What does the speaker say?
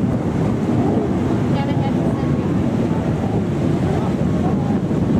(no speech)